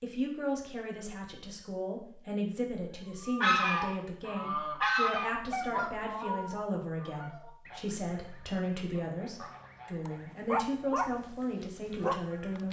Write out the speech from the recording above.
If you girls carry this hatchet to school and exhibit it to the seniors on the day of the game, you are apt to start bad feelings all over again, she said, turning to the others, Julia, and the two girls found plenty to say to each other during the